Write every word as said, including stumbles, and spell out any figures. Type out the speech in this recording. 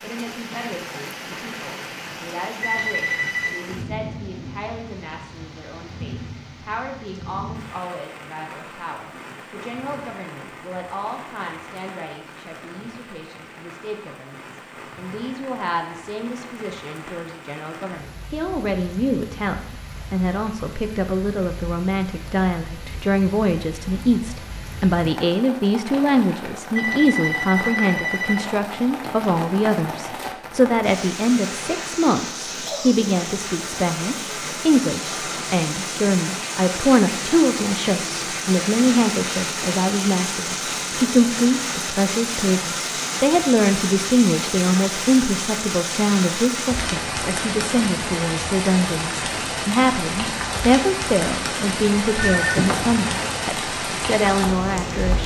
necesitar esto. Without exaggeration, it is said to be entirely the masters of their own fate, power being almost always a matter of power. The general government will at all times stand ready to check the usurpation of the state governments, and these will have the same disposition towards the general government. He already knew Italian, and had also picked up a little of the Romantic dialect during voyages to the East, and by the aid of these two languages he easily comprehended the construction of all the others, so that at the end of six months he began to speak Spanish, English, and German. I have torn up two of my shirts and as many handkerchiefs as I was master of, to complete the precious pages. They had learned to distinguish the almost imperceptible sound of his footsteps as he descended towards their dungeons, and happily never failed of being prepared for his coming, said Eleanor after a